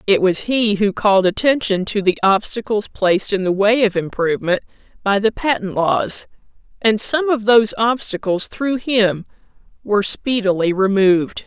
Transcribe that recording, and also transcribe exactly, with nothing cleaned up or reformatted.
It was he who called attention to the obstacles placed in the way of improvement by the patent laws, and some of those obstacles through him were speedily removed.